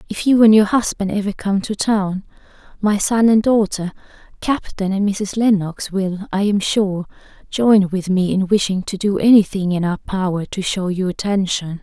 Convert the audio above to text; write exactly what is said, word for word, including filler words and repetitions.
If you and your husband ever come to town, my son and daughter, Captain and Missus Lennox, will, I am sure, join with me in wishing to do anything in our power to show you attention.